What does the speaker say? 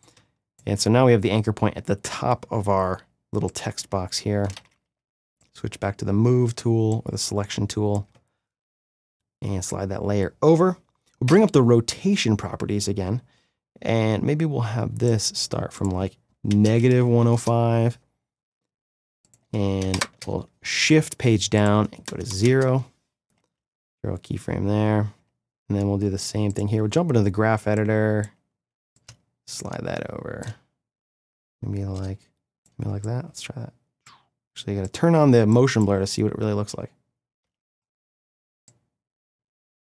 And so now we have the anchor point at the top of our little text box here. Switch back to the move tool or the selection tool and slide that layer over. We'll bring up the rotation properties again, and maybe we'll have this start from like -105, and we'll shift page down and go to 0. Throw a keyframe there. And then we'll do the same thing here. We'll jump into the graph editor, slide that over. Maybe like that. Let's try that. Actually, you got to turn on the motion blur to see what it really looks like.